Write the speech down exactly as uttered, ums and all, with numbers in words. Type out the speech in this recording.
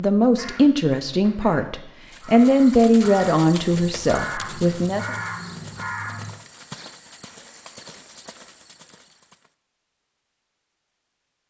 the most interesting part. And then Betty read on to herself, with nothing.